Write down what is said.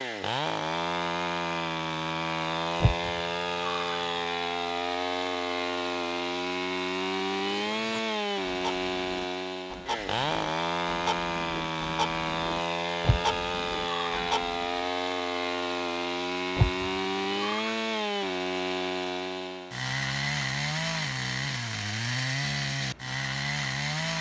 (no speech)